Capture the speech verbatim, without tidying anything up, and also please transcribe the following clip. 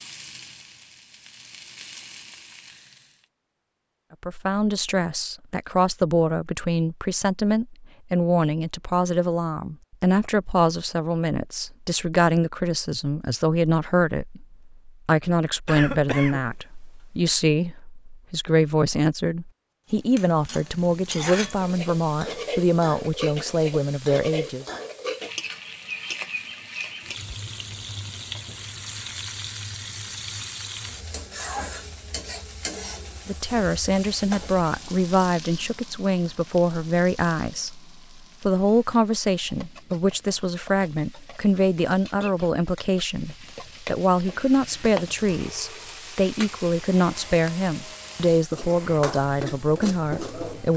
A profound distress that crossed the border between presentiment and warning into positive alarm, and after a pause of several minutes, disregarding the criticism as though he had not heard it, "I cannot explain it better than that. You see," his grave voice answered. He even offered to mortgage his little farm in Vermont for the amount which young slave women of their ages. The terror Sanderson had brought revived and shook its wings before her very eyes, for the whole conversation, of which this was a fragment, conveyed the unutterable implication that while he could not spare the trees, they equally could not spare him. Days the poor girl died of a broken heart, and